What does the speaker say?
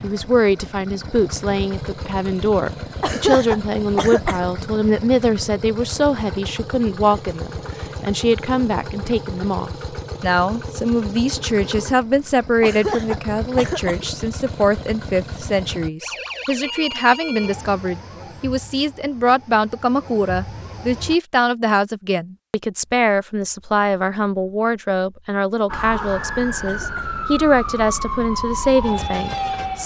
He was worried to find his boots laying at the cabin door. The children playing on the woodpile told him that Mither said they were so heavy she couldn't walk in them, and she had come back and taken them off. Now, some of these churches have been separated from the Catholic Church since the 4th and 5th centuries. His retreat having been discovered, he was seized and brought bound to Kamakura, the chief town of the House of Gen. We could spare from the supply of our humble wardrobe and our little casual expenses. He directed us to put into the savings bank